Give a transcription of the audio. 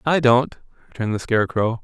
"I don't," returned the Scarecrow.